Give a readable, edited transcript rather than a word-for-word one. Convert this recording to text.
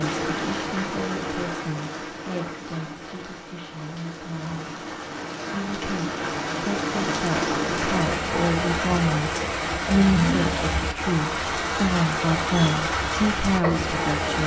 In search of the truth, someone got down, 2 pounds of that truth.